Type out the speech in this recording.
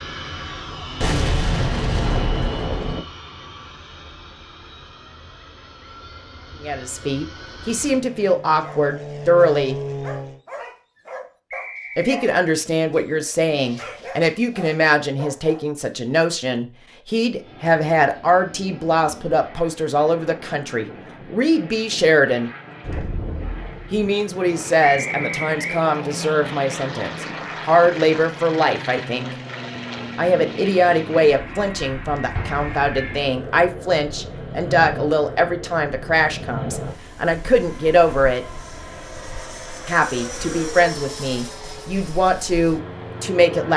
At his feet, he seemed to feel awkward, thoroughly. If he could understand what you're saying, and if you can imagine his taking such a notion, he'd have had R.T. Bloss put up posters all over the country. Read B. Sheridan. He means what he says, and the time's come to serve my sentence. Hard labor for life, I think. I have an idiotic way of flinching from that confounded thing. I flinch and duck a little every time the crash comes, and I couldn't get over it. Happy to be friends with me. You'd want to make it last.